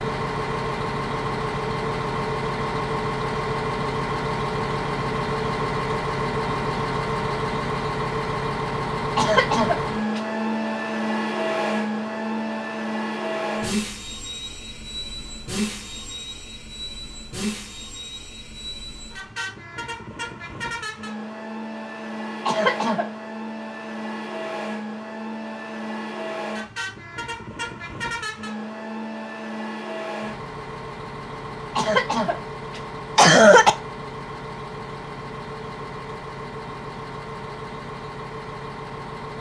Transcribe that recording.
(no speech)